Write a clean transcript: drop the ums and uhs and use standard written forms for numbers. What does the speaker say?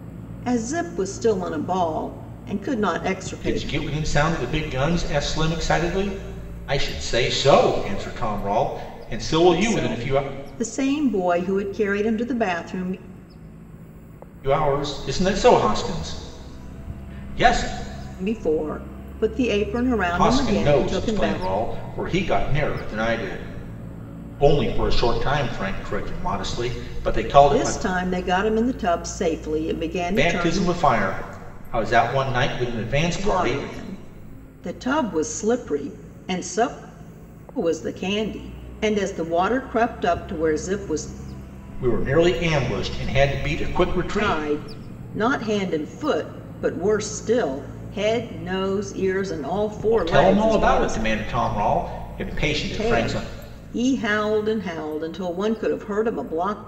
As Zip was still on a ball and could not extricate... Did you get within sound of the big guns? Asked Slim excitedly. I should say so, answered Tom Rawl, and so will you within a few hours. The same boy who had carried him to the bathroom... Few hours, isn't that so, Hoskins? Yes. Before, put the apron around him again and took him back. Rawl, for he got nearer than I did. Only for a short time, Frank corrected modestly, but they called it... This time they got him in the tub safely and began to turn... Baptism of fire. I was out one night with an advance party. The tub was slippery, and so was the candy. And as the water crept up to where Zip was... We were nearly ambushed and had to beat a quick retreat. Tied, not hand and foot, but worse still, head, nose, ears, and all four legs. Tell them all about it, demanded Tom Rawl, impatient at Frank's... He howled and howled until one could have heard him a block